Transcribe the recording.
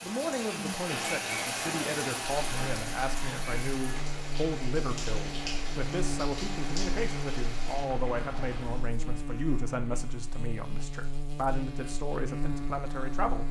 The morning of the 22nd, the city editor called me and asked me if I knew cold liver pills. With this, I will keep in communication with you, although I have made no arrangements for you to send messages to me on this trip. Bad indicative stories of interplanetary travel